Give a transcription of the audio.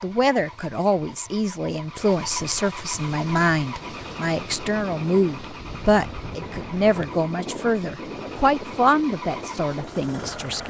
The weather could always easily influence the surface of my mind, my external mood, but it could never go much further." "Quite fond of that sort of thing, Mr. Scarrow."